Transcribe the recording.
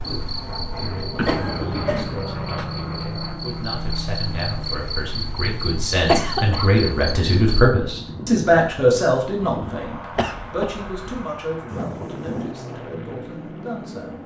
Would not have set him down for a person of great good sense and greater rectitude of purpose. Mrs. Batch herself did not faint, but she was too much overwhelmed to notice that her daughter had done so.